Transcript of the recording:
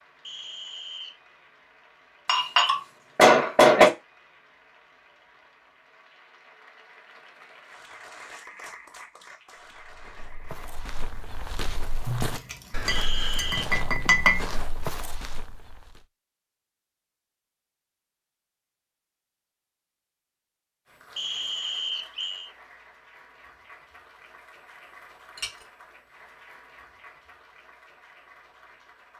(no speech)